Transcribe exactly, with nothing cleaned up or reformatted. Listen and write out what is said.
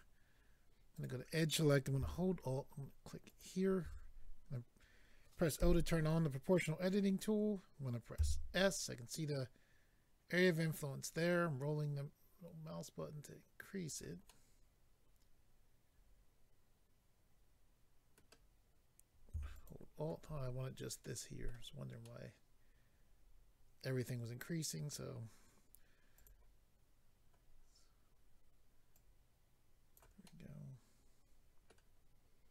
I'm going to go to edge select. I'm going to hold Alt. I'm going to click here. I'm going to press O to turn on the proportional editing tool. I'm going to press S. I can see the area of influence there. I'm rolling the mouse button to increase it. Hold Alt. Oh, I wanted just this here. I was wondering why everything was increasing. So there we go.